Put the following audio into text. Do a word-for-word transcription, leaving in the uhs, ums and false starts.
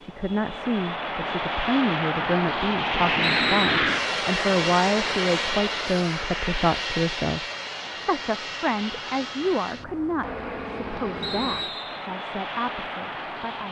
She could not see, but she could plainly hear the grown-up bees talking inside, and for a while she lay quite still and kept her thoughts to herself. Such a friend as you are could not suppose that, I said opposite, but I